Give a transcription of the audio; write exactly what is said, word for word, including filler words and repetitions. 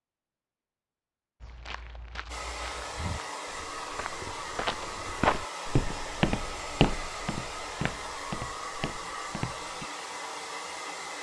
(no speech)